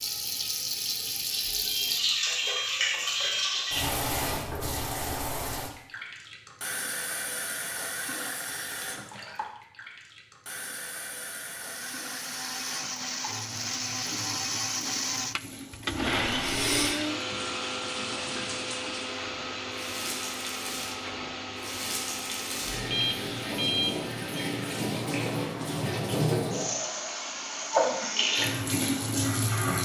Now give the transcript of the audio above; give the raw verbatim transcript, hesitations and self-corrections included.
(no speech)